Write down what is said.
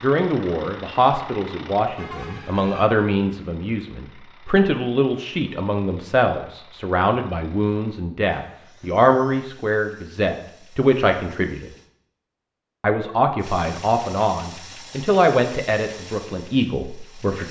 During the war, the hospitals at Washington, among other means of amusement, printed a little sheet among themselves, surrounded by wounds and death, the Armory Square Gazette, to which I contributed. I was occupied off and on until I went to edit the Brooklyn Eagle, where for